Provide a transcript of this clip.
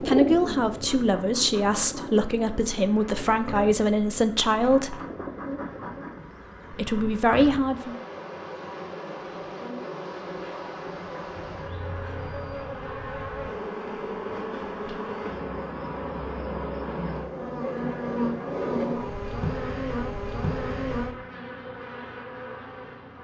"Can a girl have 2 lovers?" she asked, looking up at him with the frank eyes of an innocent child. "It would be very hard for me."